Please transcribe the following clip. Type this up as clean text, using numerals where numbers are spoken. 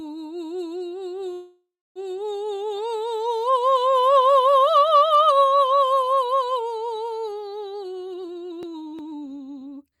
(no speech)